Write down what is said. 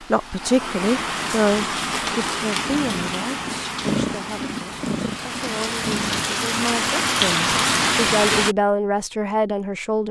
Not particularly, so it's their being rights, which they haven't got. That's the only reason. It was my husband. The gun Isabel and rest her head on her shoulder.